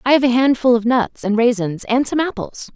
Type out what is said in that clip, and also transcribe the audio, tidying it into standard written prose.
I have a handful of nuts and raisins and some apples.